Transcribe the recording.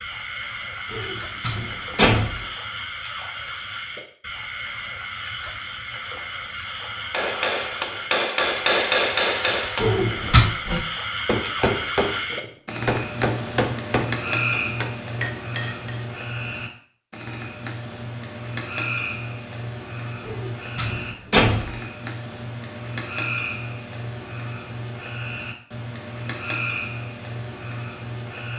(no speech)